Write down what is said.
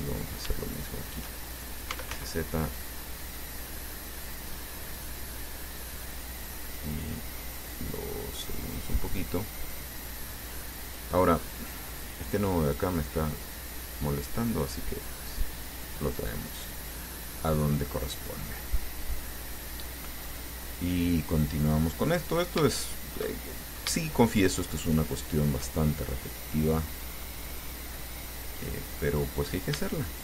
vamos a hacer lo mismo aquí. CZ y lo subimos un poquito. Ahora este nodo de acá me está molestando, así que lo traemos a donde corresponde y continuamos con esto. Esto es, sí confieso, esto es una cuestión bastante repetitiva, pero pues hay que hacerla.